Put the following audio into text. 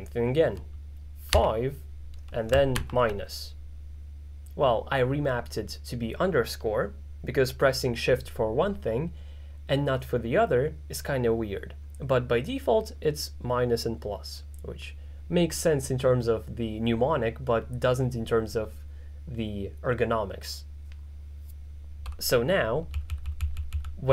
Then again, 5 and then minus. Well, I remapped it to be underscore because pressing shift for one thing and not for the other is kind of weird. But by default, it's minus and plus, which makes sense in terms of the mnemonic, but doesn't in terms of the ergonomics. So now,